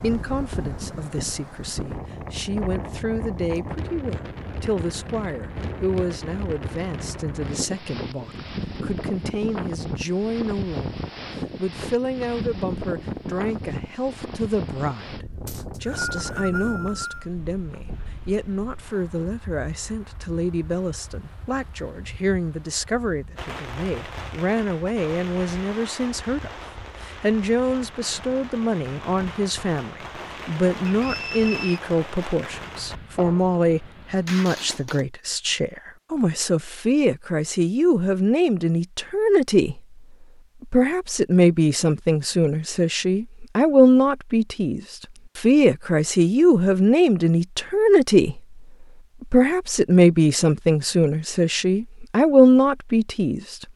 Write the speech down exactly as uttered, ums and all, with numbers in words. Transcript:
In confidence of this secrecy, she went through the day pretty well, till the squire, who was now advanced into the second bottle, could contain his joy no longer, but filling out a bumper, drank a health to the bride. Justice I know must condemn me, yet not for the letter I sent to Lady Bellaston. Black George, hearing the discovery that had been made, ran away and was never since heard of, and Jones bestowed the money on his family, but not in equal proportions, for Molly had much the greatest share. "Oh, my Sophia," cries he, "you have named an eternity." "Perhaps it may be something sooner," says she. "I will not be teased." "Sophia," cries he, "you have named an eternity." "Perhaps it may be something sooner," says she. "I will not be teased."